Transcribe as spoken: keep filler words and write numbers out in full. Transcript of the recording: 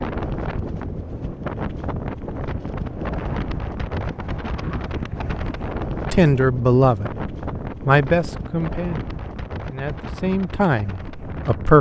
Tender beloved, my best companion, and at the same time, a perfect